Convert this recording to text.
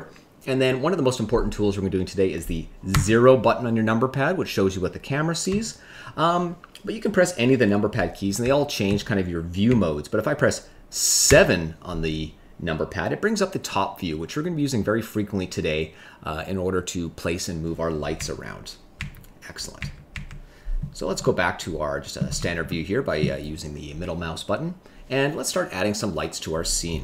And then one of the most important tools we're going to be doing today is the 0 button on your number pad, which shows you what the camera sees. But you can press any of the number pad keys and they all change kind of your view modes. But if I press 7 on the number pad, it brings up the top view, which we're going to be using very frequently today in order to place and move our lights around. Excellent. So let's go back to our just a standard view here by using the middle mouse button. And let's start adding some lights to our scene.